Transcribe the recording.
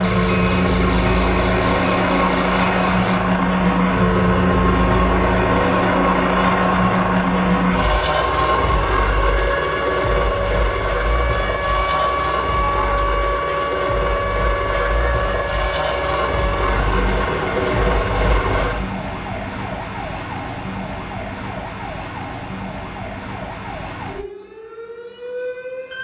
(no speech)